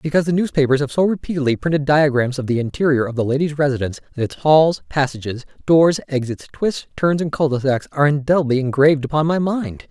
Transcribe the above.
because the newspapers have so repeatedly printed diagrams of the interior of the lady's residence that its halls, passages, doors, exits, twists, turns, and cul-de-sacs are indelibly engraved upon my mind.